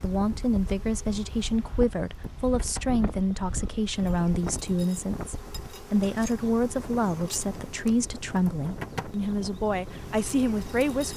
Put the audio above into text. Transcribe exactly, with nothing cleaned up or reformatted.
The wanton and vigorous vegetation quivered, full of strength and intoxication around these two innocents, and they uttered words of love which set the trees to trembling. Him as a boy, I see him with gray whiskers.